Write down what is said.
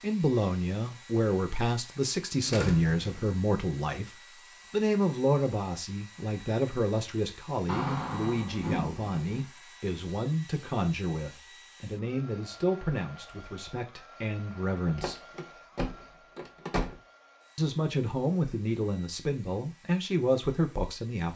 In Bologna, where were passed the 67 years of her mortal life, the name of Laura Bassi, like that of her illustrious colleague, Luigi Galvani, is one to conjure with, and a name that is still pronounced with respect and reverence. As much at home with the needle and the spindle as she was with her books and the apple.